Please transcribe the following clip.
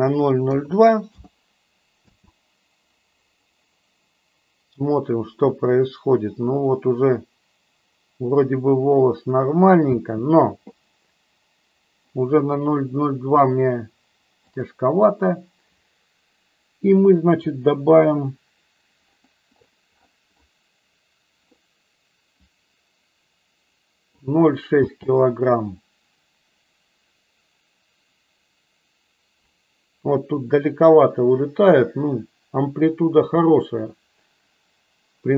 на 0.02. Смотрим, что происходит. Ну вот уже вроде бы волос нормальненько, но уже на 0.02 мне тяжковато. И мы, значит, добавим (0,6 килограмм). Вот тут далековато улетает, ну, амплитуда хорошая.